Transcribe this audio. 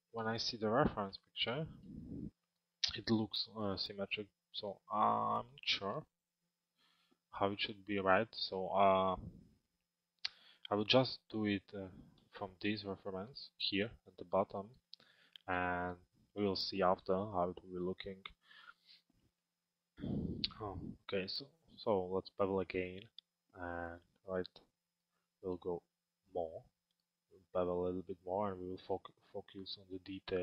when I see the reference picture, it looks symmetric, so I'm not sure how it should be right. So I will just do it from this reference here at the bottom, and we will see after how it will be looking. Okay, so let's bevel again, and we'll go more, bevel a little bit more, and we will focus on the detail.